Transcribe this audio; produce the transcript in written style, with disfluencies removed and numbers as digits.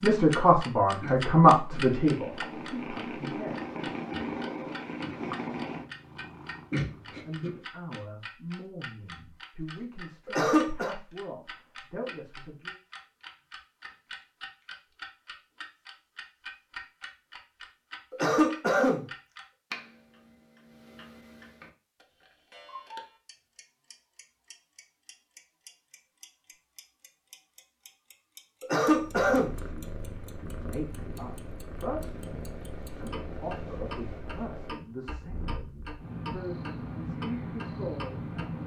Mr. Casaubon had come up to the table. And the hour morning to reconstruct the past world, doubtless with a But the author is the same.